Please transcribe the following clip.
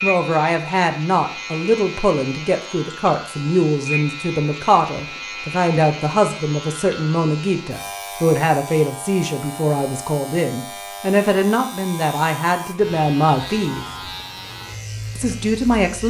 Moreover, I have had not a little pulling to get through the carts and mules into the Mercato to find out the husband of a certain Monegita, who had had a fatal seizure before I was called in, and if it had not been that I had to demand my fees. This is due to my excellent